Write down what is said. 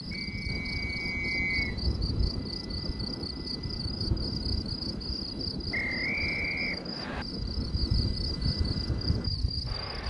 (no speech)